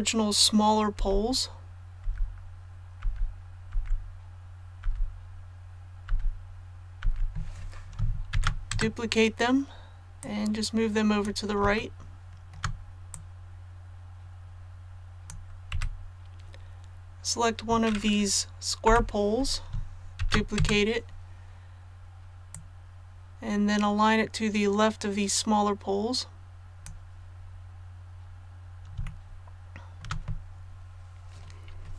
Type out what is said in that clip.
original smaller poles. Duplicate them and just move them over to the right. Select one of these square poles, duplicate it, and then align it to the left of these smaller poles.